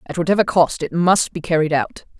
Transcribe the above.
At whatever cost, it must be carried out.